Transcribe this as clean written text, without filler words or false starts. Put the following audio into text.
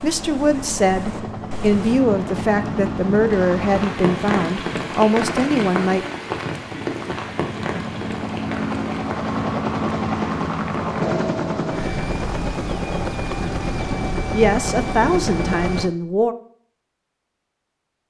Mr. Woods said, in view of the fact that the murderer hadn't been found, almost anyone might... Yes, 1,000 times in the war.